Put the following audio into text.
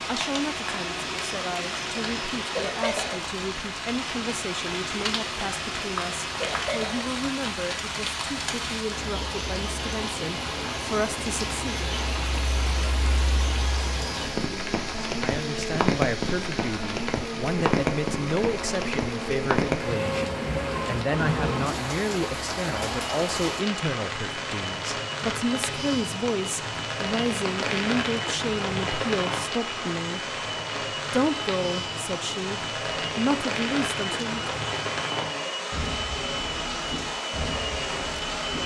I shall not attempt, said I, to repeat or ask you to repeat any conversation which may have passed between us, for you will remember it was too quickly interrupted by Mr. Benson for us to succeed. I understand by a perfect duty one that admits no exception in favor of inclination, and then I have not merely external but also internal perfect duties. But Miss Carey's voice, rising in mingled shame and appeal, stopped me. Don't go, said she, not at least until you...